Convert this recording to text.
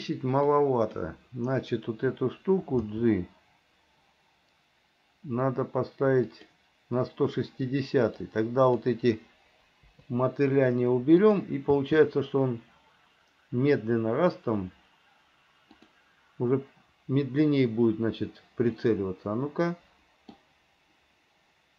10 маловато. Значит, вот эту штуку G надо поставить на 160. Тогда вот эти мотыляния уберем. И получается, что он медленно раз там уже медленнее будет, значит, прицеливаться. А ну-ка.